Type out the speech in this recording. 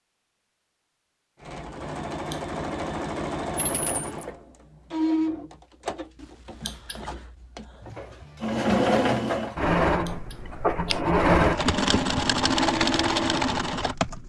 (no speech)